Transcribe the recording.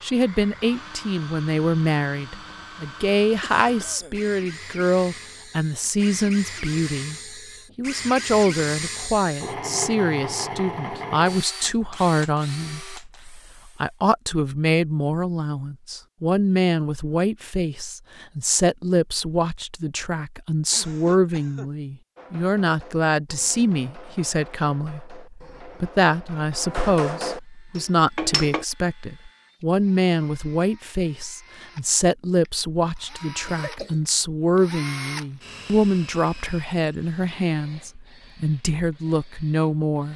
She had been 18 when they were married, a gay, high-spirited girl and the season's beauty. He was much older and a quiet, serious student. I was too hard on him. I ought to have made more allowance. One man with white face and set lips watched the track unswervingly. "You're not glad to see me," he said calmly. But that, I suppose, was not to be expected. One man with white face and set lips watched the track unswervingly. The woman dropped her head in her hands and dared look no more.